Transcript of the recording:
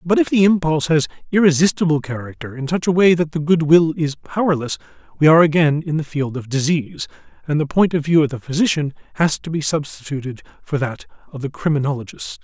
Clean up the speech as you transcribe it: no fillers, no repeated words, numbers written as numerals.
But if the impulse has irresistible character in such a way that the good will is powerless, we are again in the field of disease, and the point of view of the physician has to be substituted for that of the criminologist.